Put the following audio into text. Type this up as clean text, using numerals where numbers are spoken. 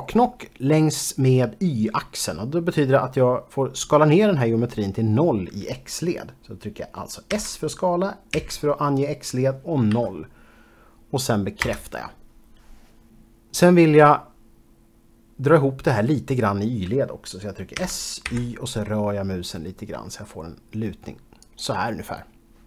knock längs med y-axeln. Och det betyder att jag får skala ner den här geometrin till 0 i x-led. Så trycker jag alltså S för att skala, X för att ange x-led och 0. Och sen bekräftar jag. Sen vill jag dra ihop det här lite grann i y-led också. Så jag trycker S, Y och så rör jag musen lite grann så jag får en lutning. Så här ungefär.